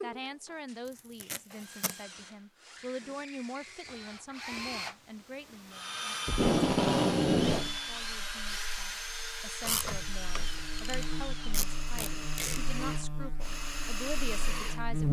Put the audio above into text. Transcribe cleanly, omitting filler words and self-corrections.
That answer and those leaves, Vincent said to him, will adorn you more fitly when something more, and greatly more, a censor of morals, a very pelican in society, who did not scruple, oblivious of the ties of